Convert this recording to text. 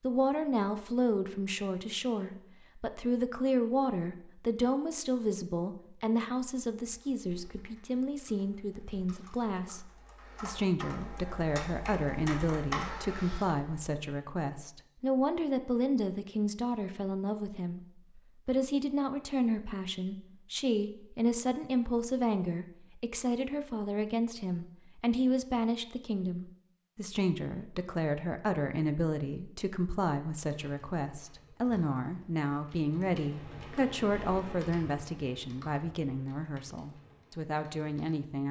The water now flowed from shore to shore, but through the clear water the dome was still visible, and the houses of the Skeezers could be dimly seen through the panes of glass. The stranger declared her utter inability to comply with such a request. No wonder that Belinda, the king's daughter, fell in love with him. But as he did not return her passion, she, in a sudden impulse of anger, excited her father against him, and he was banished the kingdom. The stranger declared her utter inability to comply with such a request. Elinor, now being ready, cut short all further investigation by beginning the rehearsal. Without doing anything